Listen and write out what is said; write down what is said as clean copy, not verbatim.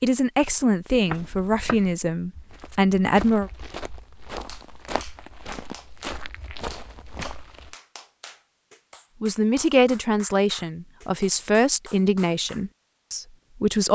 It is an excellent thing for ruffianism and an admirable was the mitigated translation of his first indignation, which was